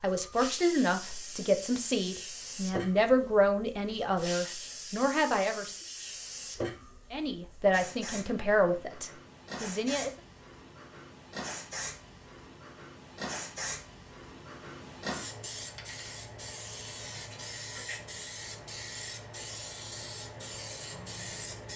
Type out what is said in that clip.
I was fortunate enough to get some seed and have never grown any other, nor have I ever seen any that I think can compare with it. The zinnia is